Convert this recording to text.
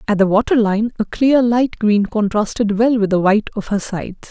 At the waterline, a clear light green contrasted well with the white of her sides.